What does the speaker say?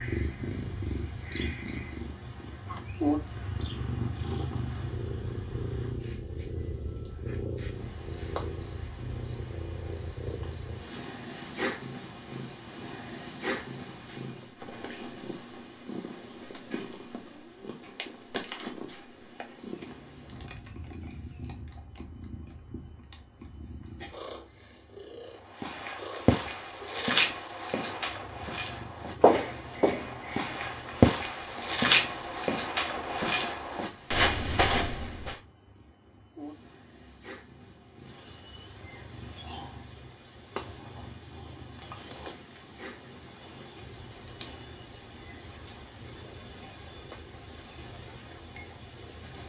What?